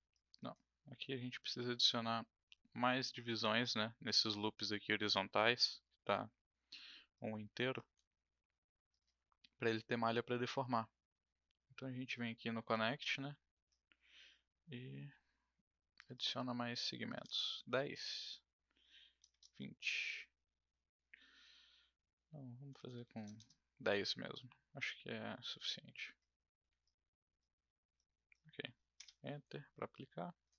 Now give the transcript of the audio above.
Não. Aqui a gente precisa adicionar mais divisões, né, nesses loops aqui horizontais, tá? Um inteiro, para ele ter malha para deformar. Então a gente vem aqui no Connect, né, e adiciona mais segmentos, 10, 20. Não, vamos fazer com 10 mesmo, acho que é suficiente. Ok, Enter para aplicar.